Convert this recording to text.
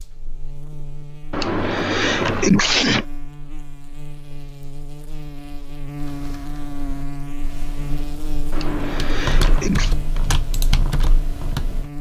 (no speech)